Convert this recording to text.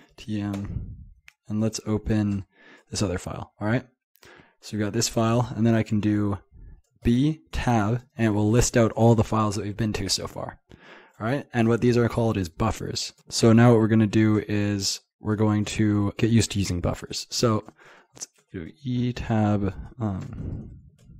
tm, and let's open this other file. All right, so we got this file, and then I can do B tab, and it will list out all the files that we've been to so far. All right, and what these are called is buffers. So now what we're going to do is we're going to get used to using buffers. So let's do E tab